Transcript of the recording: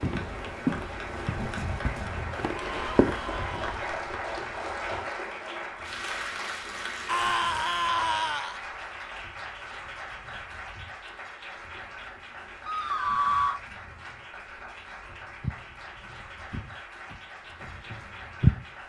(no speech)